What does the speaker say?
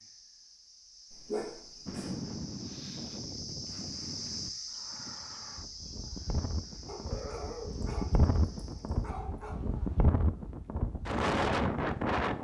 (no speech)